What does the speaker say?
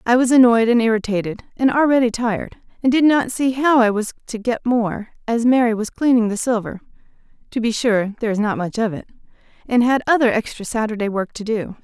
I was annoyed and irritated, and already tired, and did not see how I was to get more, as Mary was cleaning the silver. To be sure, there is not much of it, and had other extra Saturday work to do.